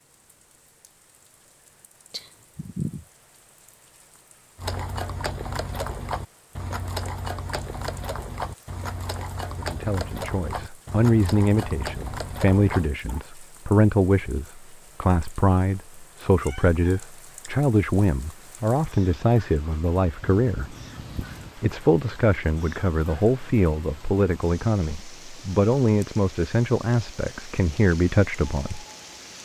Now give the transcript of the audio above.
Intelligent choice, unreasoning imitation, family traditions, parental wishes, class pride, social prejudice, childish whim are often decisive of the life career. Its full discussion would cover the whole field of political economy, but only its most essential aspects can here be touched upon.